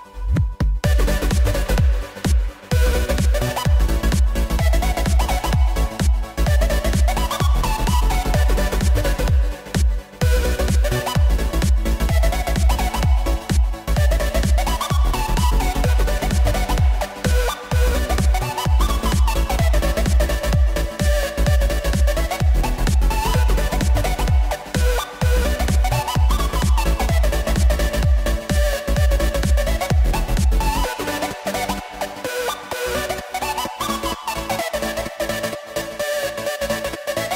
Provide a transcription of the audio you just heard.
(no speech)